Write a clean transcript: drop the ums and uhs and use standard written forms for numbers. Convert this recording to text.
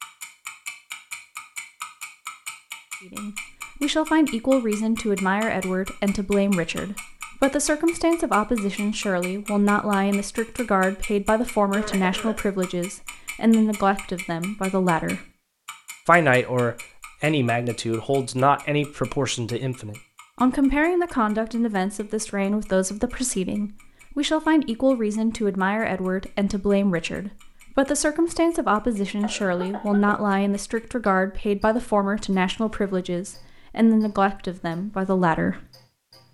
We shall find equal reason to admire Edward and to blame Richard, but the circumstance of opposition surely will not lie in the strict regard paid by the former to national privileges, and the neglect of them by the latter. Finite or any magnitude holds not any proportion to infinite. On comparing the conduct and events of this reign with those of the preceding, we shall find equal reason to admire Edward and to blame Richard, but the circumstance of opposition surely will not lie in the strict regard paid by the former to national privileges, and the neglect of them by the latter.